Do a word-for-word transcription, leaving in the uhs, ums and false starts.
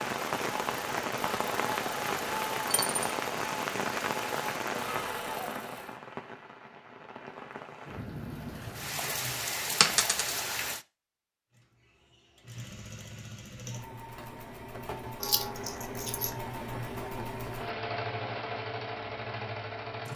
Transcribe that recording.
(no speech)